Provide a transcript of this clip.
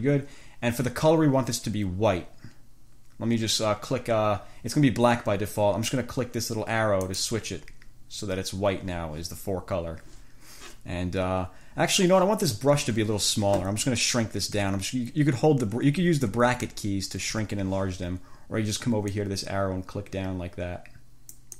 good. And for the color, we want this to be white. Let me just click, it's going to be black by default. I'm just going to click this little arrow to switch it so that it's white now is the 4 color. And actually, you know what? I want this brush to be a little smaller. I'm just going to shrink this down. You could use the bracket keys to shrink and enlarge them, or you just come over here to this arrow and click down like that.